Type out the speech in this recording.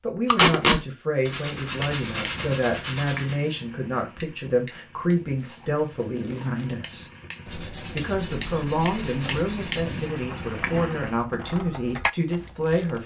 But we were not much afraid when it was light enough so that imagination could not picture them creeping stealthily behind us. Because the prolonged and brilliant festivities would afford her an opportunity to display her